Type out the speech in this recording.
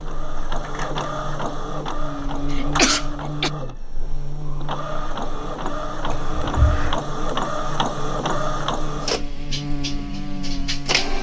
(no speech)